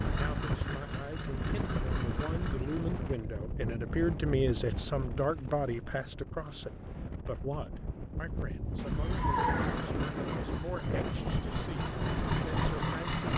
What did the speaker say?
I opened my eyes intently on the one illumined window, and it appeared to me as if some dark body passed across it. But what? My friends, among whom was one I was more anxious to see than Sir Francis